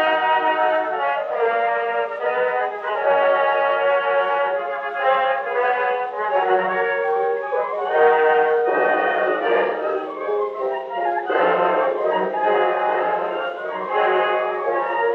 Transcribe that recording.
(no speech)